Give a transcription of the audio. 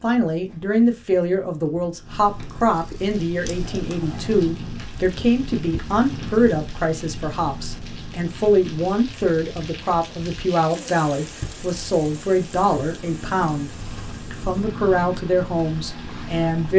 Finally, during the failure of the world's hop crop in the year 1882, there came to be unheard of prices for hops, and fully 1/3 of the crop of the Puyallup Valley was sold for $1 a pound. From the corral to their homes, and